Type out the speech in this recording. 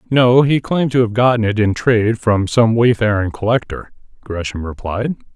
"No, he claimed to have gotten it in trade from some wayfaring collector," Gresham replied.